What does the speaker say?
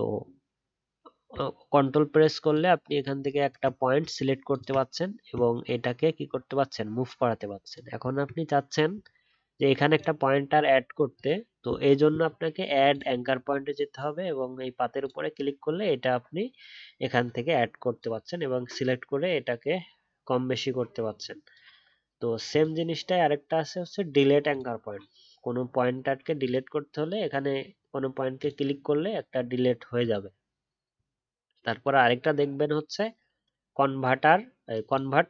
তো control press করলে আপনি এখান থেকে একটা পয়েন্ট সিলেক্ট করতে পারছেন এবং এটাকে কি করতে পারছেন, মুভ করাতে পারছেন। এখন আপনি চাচ্ছেন যে এখানে একটা পয়েন্টার অ্যাড করতে, তো এই জন্য আপনাকে অ্যাড অ্যাঙ্কার পয়েন্টে যেতে হবে এবং এই পাতের উপরে ক্লিক করলে এটা আপনি এখান থেকে অ্যাড করতে পারছেন এবং সিলেক্ট করে এটাকে কম বেশি করতে পারছেন। তো সেম জিনিসটাই আরেকটা আছে হচ্ছে ডিলেট অ্যাঙ্কার পয়েন্ট। কোনো পয়েন্টারকে ডিলেট করতে হলে এখানে কোনো পয়েন্টকে ক্লিক করলে একটা ডিলেট হয়ে যাবে। তারপর আরেকটা দেখবেন হচ্ছে কনভার্ট